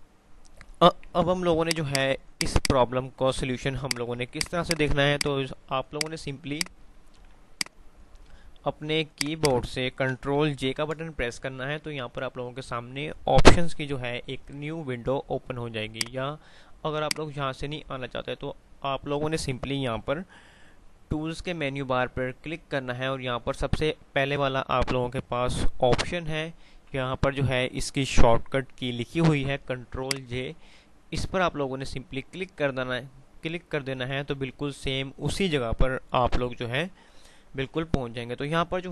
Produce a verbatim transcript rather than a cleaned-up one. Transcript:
अब हम लोगों ने जो है इस प्रॉब्लम का सॉल्यूशन हम लोगों ने किस तरह से देखना है, तो आप लोगों ने सिंपली अपने कीबोर्ड से कंट्रोल जे का बटन प्रेस करना है। तो यहाँ पर आप लोगों के सामने ऑप्शंस की जो है एक न्यू विंडो ओपन हो जाएगी। या अगर आप लोग यहाँ से नहीं आना चाहते तो आप लोगों ने सिंपली यहाँ पर टूल्स के मेन्यू बार पर क्लिक करना है और यहाँ पर सबसे पहले वाला आप लोगों के पास ऑप्शन है, यहाँ पर जो है इसकी शॉर्टकट की लिखी हुई है कंट्रोल जे, इस पर आप लोगों ने सिंपली क्लिक कर देना है क्लिक कर देना है तो बिल्कुल सेम उसी जगह पर आप लोग जो है बिल्कुल पहुंच जाएंगे। तो यहाँ पर जो